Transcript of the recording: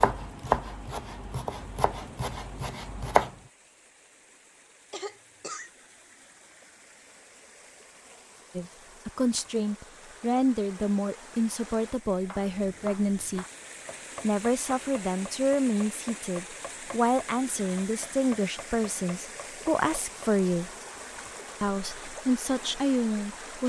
A constraint rendered the more insupportable by her pregnancy. Never suffer them to remain seated while answering distinguished persons who ask for you. House in such a union